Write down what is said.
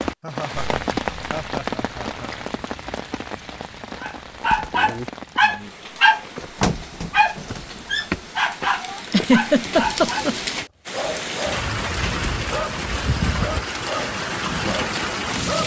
(no speech)